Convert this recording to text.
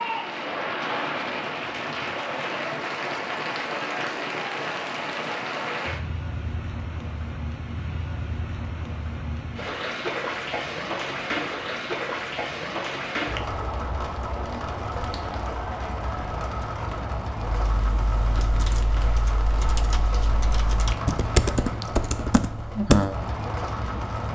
(no speech)